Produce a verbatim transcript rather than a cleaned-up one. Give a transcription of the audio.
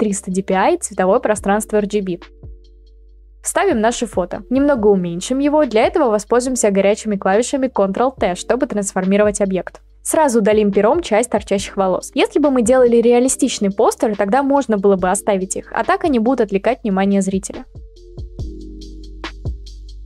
триста ди пи ай, цветовое пространство эр джи би. Вставим наше фото. Немного уменьшим его, для этого воспользуемся горячими клавишами контрол тэ, чтобы трансформировать объект. Сразу удалим пером часть торчащих волос. Если бы мы делали реалистичный постер, тогда можно было бы оставить их, а так они будут отвлекать внимание зрителя.